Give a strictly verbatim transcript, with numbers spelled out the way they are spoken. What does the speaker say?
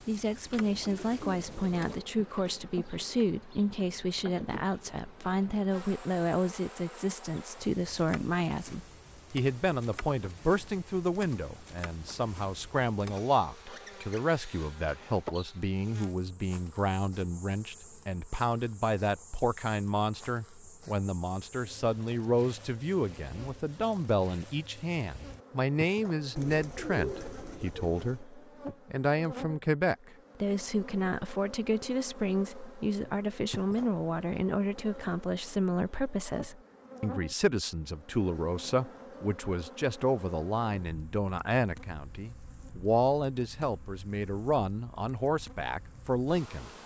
These explanations likewise point out the true course to be pursued, in case we should at the outset find that a Whitlow owes its existence to the soaring miasm. He had been on the point of bursting through the window and somehow scrambling aloft to the rescue of that helpless being who was being ground and wrenched and pounded by that porcine monster, when the monster suddenly rose to view again with a dumbbell in each hand. "My name is Ned Trent," he told her, "and I am from Quebec." Those who cannot afford to go to the springs use artificial mineral water in order to accomplish similar purposes. Angry citizens of Tularosa, which was just over the line in Dona Ana County, Wall and his helpers made a run on horseback for Lincoln,